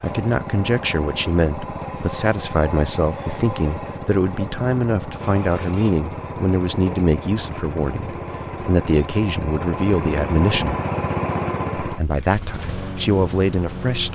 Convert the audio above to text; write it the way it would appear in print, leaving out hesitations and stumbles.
I could not conjecture what she meant, but satisfied myself with thinking that it would be time enough to find out her meaning when there was need to make use of her warning, and that the occasion would reveal the admonition. And by that time she will have laid in a fresh